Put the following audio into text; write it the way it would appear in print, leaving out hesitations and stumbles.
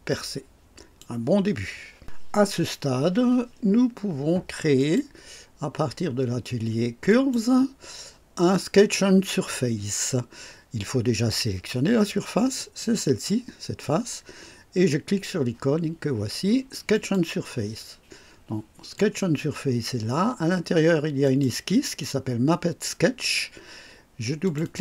percé. Un bon début. À ce stade, nous pouvons créer, à partir de l'atelier Curves, un Sketch on Surface. Il faut déjà sélectionner la surface, c'est celle-ci, cette face, et je clique sur l'icône que voici, Sketch on Surface. Donc, Sketch on Surface est là. À l'intérieur, il y a une esquisse qui s'appelle Mapped Sketch. Je double-clique